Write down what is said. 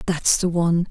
That's the one.